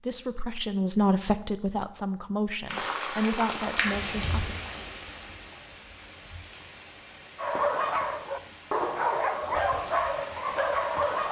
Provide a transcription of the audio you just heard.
This repression was not effected without some commotion, and without that tumultuous outcry.